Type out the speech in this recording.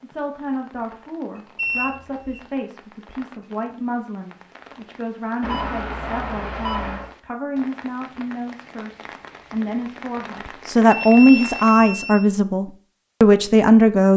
The Sultan of Darfur wraps up his face with a piece of white muslin, which goes round his head several times, covering his mouth and nose first, and then his forehead, so that only his eyes are visible, after which they undergo